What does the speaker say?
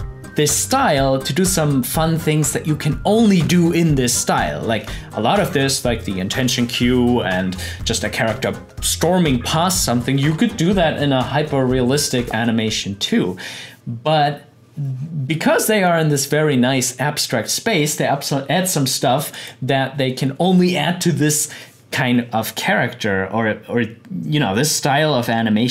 this style to do some fun things that you can only do in this style. Like a lot of this, like the intention cue and just a character storming past something, you could do that in a hyper-realistic animation too. But because they are in this very nice abstract space, they add some stuff that they can only add to this kind of character or you know, this style of animation.